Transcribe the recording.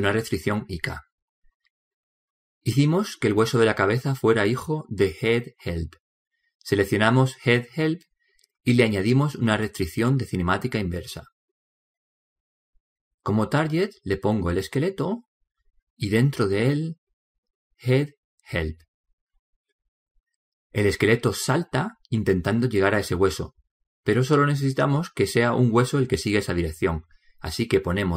una restricción IK. Hicimos que el hueso de la cabeza fuera hijo de head-help. Seleccionamos head-help y le añadimos una restricción de cinemática inversa. Como target le pongo el esqueleto y dentro de él head-help. El esqueleto salta intentando llegar a ese hueso, pero solo necesitamos que sea un hueso el que siga esa dirección, así que ponemos